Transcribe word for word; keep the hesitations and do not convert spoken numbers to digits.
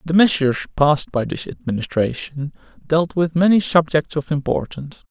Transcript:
The measures passed by this administration dealt with many subjects of importance.